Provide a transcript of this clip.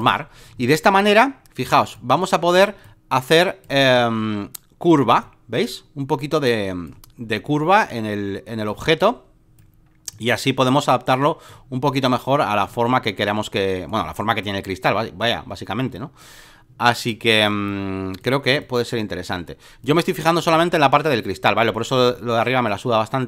Y de esta manera, fijaos, vamos a poder hacer curva, ¿veis? Un poquito de curva en el objeto. Y así podemos adaptarlo un poquito mejor a la forma que queramos que... Bueno, la forma que tiene el cristal, vaya, básicamente, ¿no? Así que creo que puede ser interesante. Yo me estoy fijando solamente en la parte del cristal, ¿vale? Por eso lo de arriba me la suda bastante.